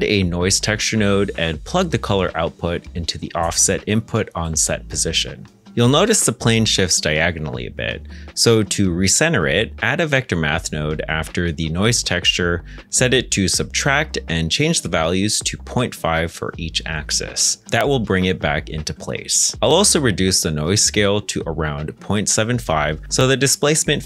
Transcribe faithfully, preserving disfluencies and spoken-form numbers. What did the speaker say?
a noise texture node and plug the color output into the offset input on set position. You'll notice the plane shifts diagonally a bit, so to recenter it, add a vector math node after the noise texture, set it to subtract, and change the values to zero point five for each axis. That will bring it back into place. I'll also reduce the noise scale to around zero point seven five so the displacement